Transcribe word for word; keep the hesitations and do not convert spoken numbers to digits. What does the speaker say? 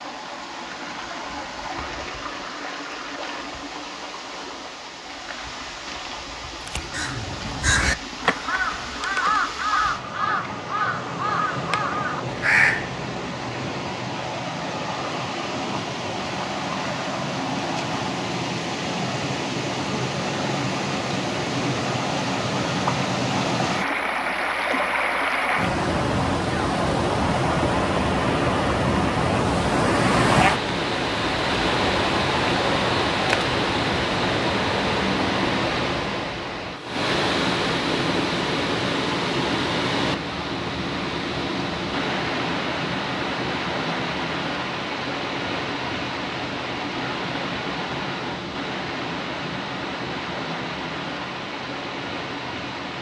(no speech)